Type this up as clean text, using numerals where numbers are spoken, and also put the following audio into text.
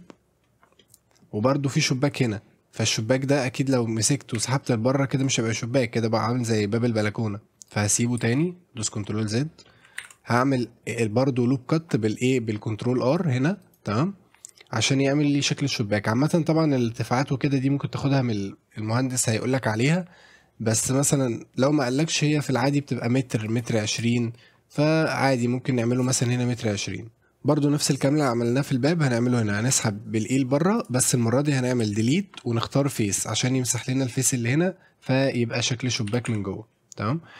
وبرده في شباك هنا، فالشباك ده اكيد لو مسكته وسحبت لبره كده مش هيبقى شباك، كده بقى عامل زي باب البلكونه. فهسيبه تاني، دوس كنترول زد، هعمل برده لوب كات بالايه بالكنترول ار هنا، تمام، عشان يعمل لي شكل الشباك. عامه طبعا الارتفاعات وكده دي ممكن تاخدها من المهندس هيقولك عليها، بس مثلا لو ما قالكش هي في العادي بتبقى متر 20، فعادي ممكن نعمله مثلا هنا متر 20. برضو نفس الكلام اللي عملناه في الباب هنعمله هنا، هنسحب بالايل بره، بس المره دي هنعمل ديليت ونختار فيس عشان يمسح لنا الفيس اللي هنا فيبقى شكل شباك من جوه، تمام.